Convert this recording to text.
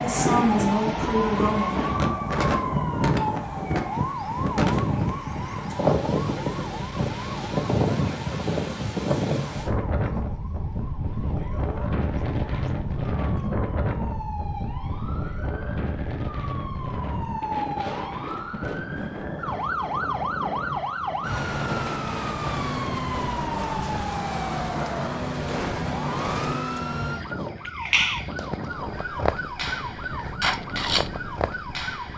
The sun has an old crater dome.